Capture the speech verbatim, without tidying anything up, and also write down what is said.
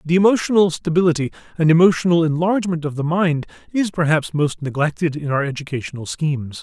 The emotional stability and emotional enlargement of the mind is perhaps most neglected in our educational schemes.